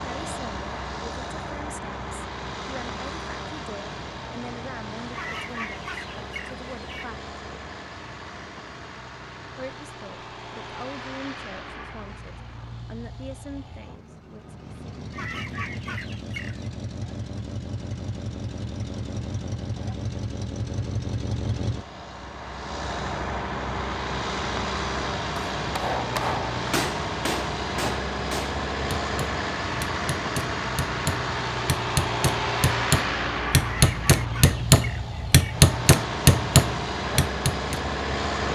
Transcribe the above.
Harry slowly, with little firm steps, he went by the factory door and then around one of its windows to the wood at the back, where it was thought that the old ruined church was haunted and that fearsome things were to be seen.